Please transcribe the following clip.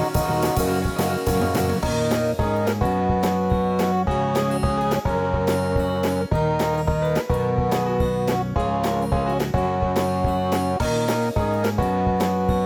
(no speech)